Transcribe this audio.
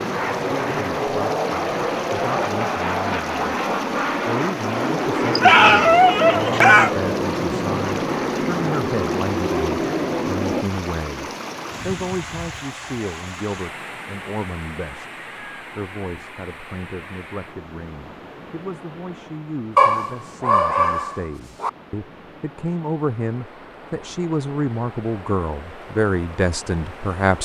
They've always liked Lucille and Gilbert and Ormond best. Her voice had a plaintive, neglected ring. It was the voice she used in her best scenes on the stage. It came over him that she was a remarkable girl, very destined, perhaps,